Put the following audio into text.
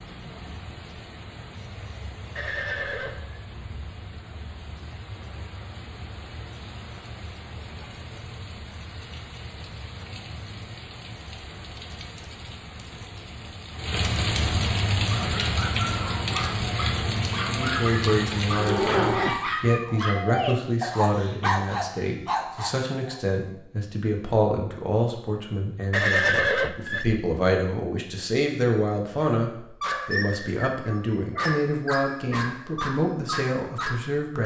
Migratory birds in the United States, yet these are recklessly slaughtered in that state to such an extent as to be appalling to all sportsmen and gentlemen. If the people of Idaho wish to save their wild fauna, they must be up and doing. The native wild game, but promote the sale of preserved